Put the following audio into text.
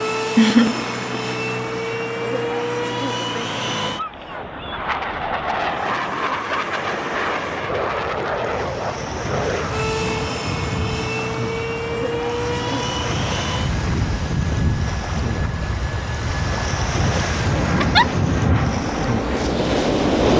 (no speech)